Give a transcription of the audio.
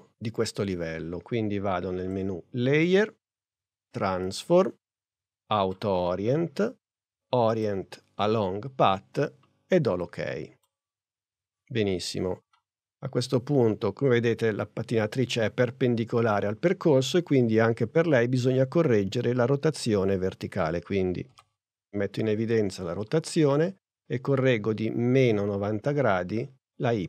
di questo livello. Quindi vado nel menu Layer, Transform, Auto Orient, Orient Along Path e do l'ok. Benissimo. A questo punto, come vedete, la pattinatrice è perpendicolare al percorso e quindi anche per lei bisogna correggere la rotazione verticale. Quindi metto in evidenza la rotazione e correggo di -90 gradi la Y.